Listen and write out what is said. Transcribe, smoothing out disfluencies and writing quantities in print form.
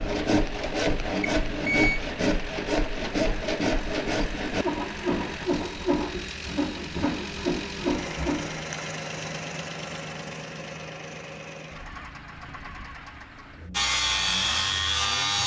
(no speech)